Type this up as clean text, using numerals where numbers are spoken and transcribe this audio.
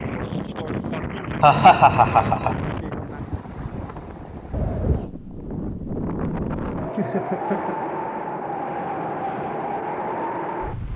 Fico na.